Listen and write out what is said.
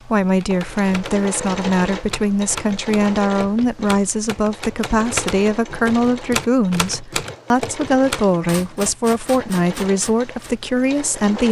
Why, my dear friend, there is not a matter between this country and our own that rises above the capacity of a colonel of dragoons. Palazzo della Torre was for a fortnight the resort of the curious and the